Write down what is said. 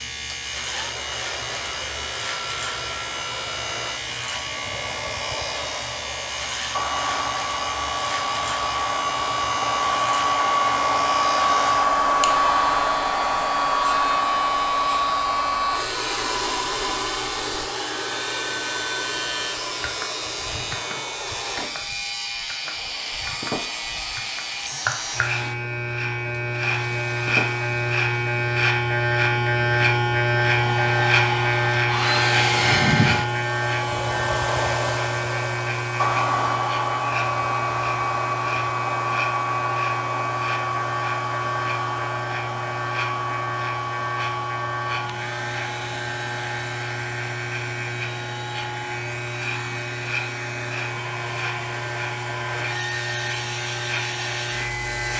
(no speech)